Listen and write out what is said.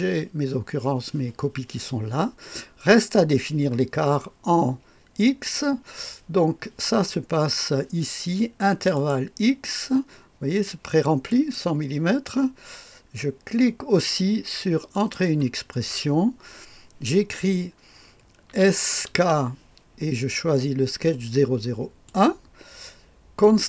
mes occurrences, mes copies qui sont là. Reste à définir l'écart en x. Donc ça se passe ici, intervalle x. Vous voyez, c'est pré-rempli, 100 mm. Je clique aussi sur entrer une expression. J'écris SK et je choisis le sketch 001.